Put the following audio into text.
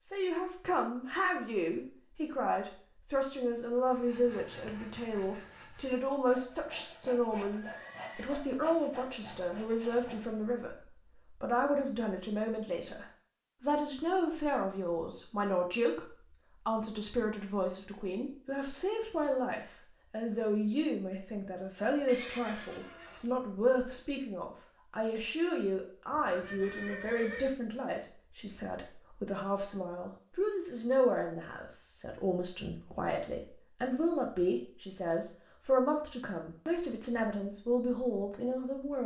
"So you have come, have you?" he cried, thrusting his unlovely visage under the table till it almost touched Sir Norman's. It was the Earl of Rochester who reserved you from the river, but I would have done it a moment later. "That is no affair of yours, my Lord Duke," answered the spirited voice of the Queen. "You have saved my life, and though you may think that a valueless trifle, not worth speaking of, I assure you I view it in a very different light," she said, with a half smile. "Prudence is nowhere in the house," said Ormiston, quietly, "and will not be, she says, for a month to come. Most of its inhabitants will be hauled in another world."